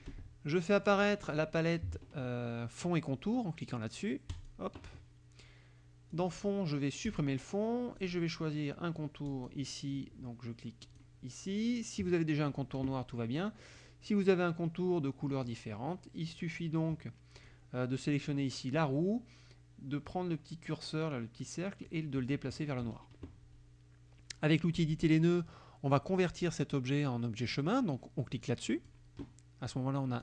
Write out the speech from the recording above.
Je fais apparaître la palette fond et contour en cliquant là-dessus. Hop. Dans fond, je vais supprimer le fond et je vais choisir un contour ici. Donc je clique ici. Si vous avez déjà un contour noir, tout va bien. Si vous avez un contour de couleurs différentes, il suffit donc de sélectionner ici la roue, de prendre le petit curseur, là, le petit cercle, et de le déplacer vers le noir. Avec l'outil éditer les nœuds, on va convertir cet objet en objet chemin. Donc on clique là-dessus. À ce moment-là, on a